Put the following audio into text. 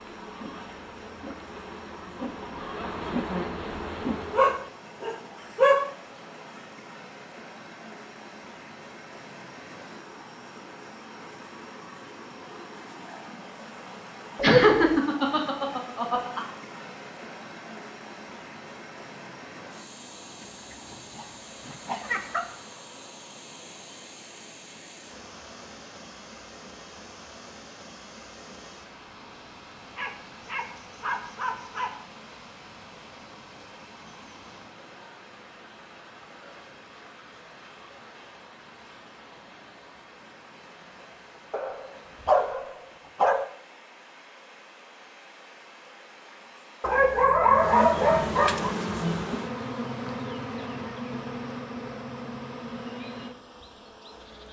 (no speech)